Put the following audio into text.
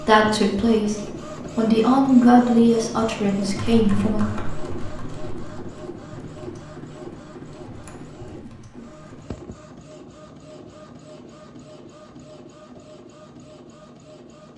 That took place when the ungodliest utterance came forth.